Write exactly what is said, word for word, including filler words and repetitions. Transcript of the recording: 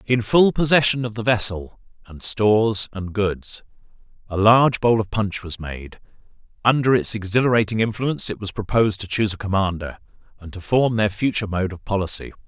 In full possession of the vessel, and stores and goods, a large bowl of punch was made. Under its exhilarating influence it was proposed to choose a commander, and to form their future mode of policy.